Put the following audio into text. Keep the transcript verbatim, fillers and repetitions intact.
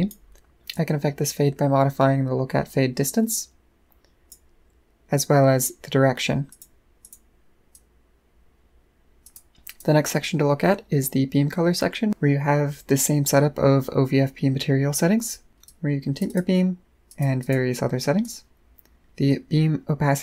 I can affect this fade by modifying the look at fade distance, as well as the direction. The next section to look at is the beam color section, where you have the same setup of O V F P material settings, where you can tint your beam and various other settings. The beam opacity